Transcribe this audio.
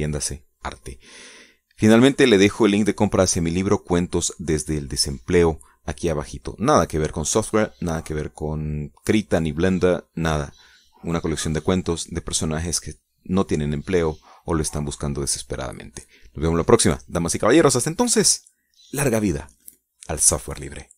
entiéndase, arte. Finalmente le dejo el link de compra hacia mi libro Cuentos desde el desempleo aquí abajito. Nada que ver con software, nada que ver con Krita ni Blender, nada. Una colección de cuentos de personajes que no tienen empleo o lo están buscando desesperadamente. Nos vemos la próxima, damas y caballeros. Hasta entonces, larga vida al software libre.